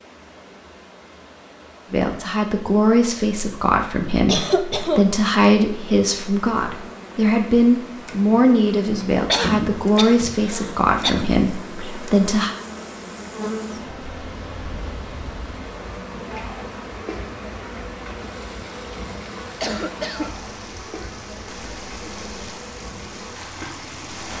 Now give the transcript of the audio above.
prevail to hide the glorious face of God from him than to hide his from God. There had been more need of his veil to hide the glorious face of God from him than to